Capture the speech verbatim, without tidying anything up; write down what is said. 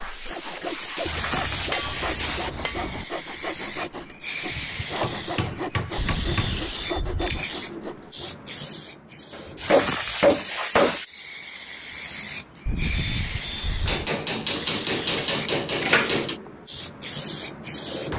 (no speech)